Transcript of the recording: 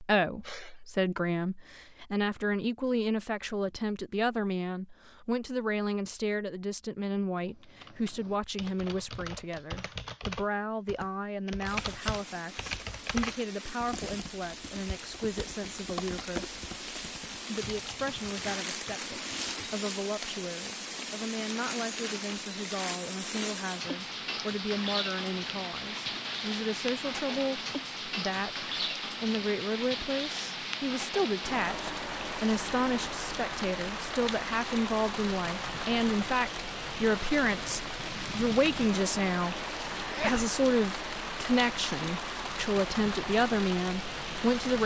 "Oh," said Graham, and after an equally ineffectual attempt at the other man, went to the railing and stared at the distant men in white, who stood watching him and whispering together. The brow, the eye, and the mouth of Halifax indicated a powerful intellect and an exquisite sense of the ludicrous, but the expression was that of a skeptic, of a voluptuary, of a man not likely to venture his all on a single hazard, or to be a martyr in any cause. Was it a social trouble, that, in the great roadway place? He was still detached, an astonished spectator, still but half involved in life, and, in fact, your appearance, your waking just now, has a sort of connection. Actual attempt at the other man, went to the